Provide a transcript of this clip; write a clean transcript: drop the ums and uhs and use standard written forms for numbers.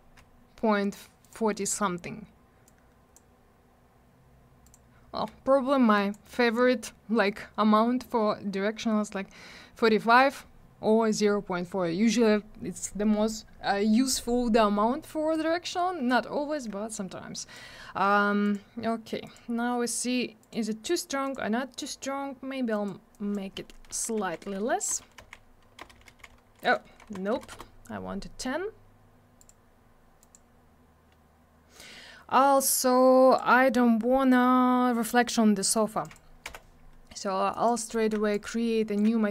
0.40 something. Well, probably my favorite like amount for directional is like 45 or 0.4. Usually it's the most useful the amount for directional, not always, but sometimes. Okay, now we see, is it too strong or not too strong? Maybe I'll make it slightly less. Oh, nope, I wanted 10. Also, I don't wanna reflection on the sofa, so I'll straight away create a new